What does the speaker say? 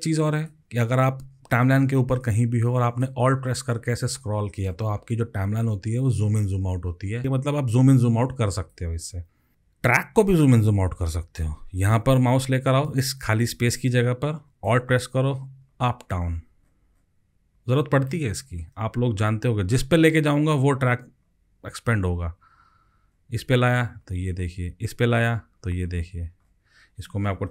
चीज़ और है कि अगर आप टाइमलाइन के ऊपर कहीं भी हो और आपने ऑल्ट प्रेस करके ऐसे स्क्रॉल किया तो आपकी जो टाइमलाइन होती है वो जूम इन जूम आउट होती है। मतलब आप जूम इन जूम आउट कर सकते हो, इससे ट्रैक को भी जूम इन जूम आउट कर सकते हो। यहाँ पर माउस लेकर आओ, इस खाली स्पेस की जगह पर ऑल्ट प्रेस करो, अप डाउन। ज़रूरत पड़ती है इसकी, आप लोग जानते होंगे, जिस पे लेके जाऊँगा वो ट्रैक एक्सपेंड होगा। इस पे लाया तो ये देखिए, इस पे लाया तो ये देखिए। इसको मैं आपको